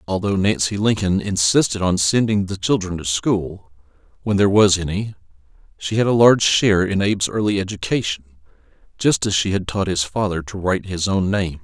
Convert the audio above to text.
although Nancy Lincoln insisted on sending the children to school, when there was any, she had a large share in Abe's early education, just as she had taught his father to write his own name.